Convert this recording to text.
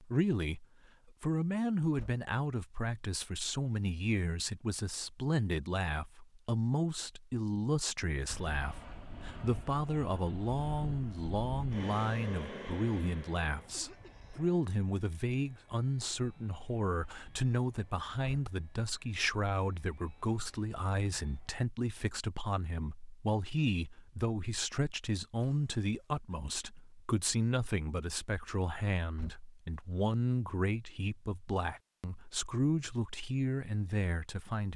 Really, for a man who had been out of practice for so many years, it was a splendid laugh, a most illustrious laugh, the father of a long, long line of brilliant laughs. Thrilled him with a vague, uncertain horror to know that behind the dusky shroud there were ghostly eyes intently fixed upon him, while he, though he stretched his own to the utmost, could see nothing but a spectral hand, and one great heap of black. Scrooge looked here and there to find